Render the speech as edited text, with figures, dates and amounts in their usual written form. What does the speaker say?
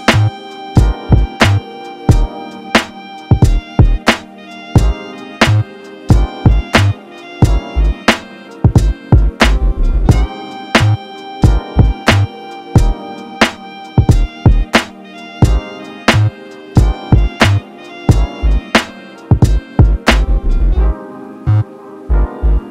(no speech)